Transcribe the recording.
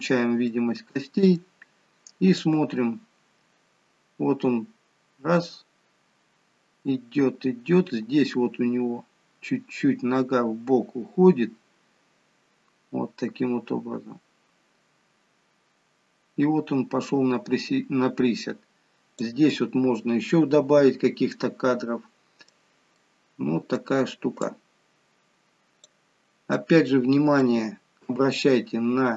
Включаем видимость костей и смотрим. Вот он, раз, идет. Здесь вот у него чуть-чуть нога в бок уходит. Вот таким вот образом. И вот он пошел на присед. Здесь вот можно еще добавить каких-то кадров. Ну, вот такая штука. Опять же, внимание обращайте на